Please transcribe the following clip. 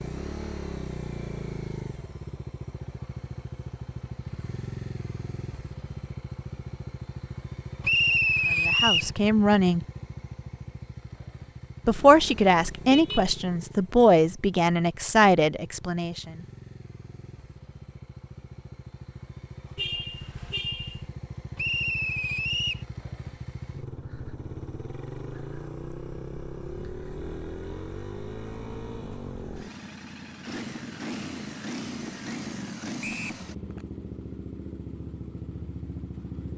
From the house came running. Before she could ask any questions, the boys began an excited explanation.